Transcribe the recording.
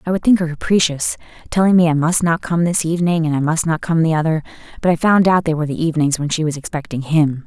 I would think her capricious, telling me I must not come this evening and I must not come the other, but I found out they were the evenings when she was expecting him.